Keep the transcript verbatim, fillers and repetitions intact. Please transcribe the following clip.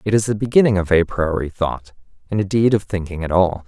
It is the beginning of a priori thought, and a deed of thinking at all.